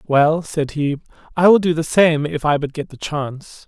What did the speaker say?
"Well," said he, "I will do the same if I but get the chance."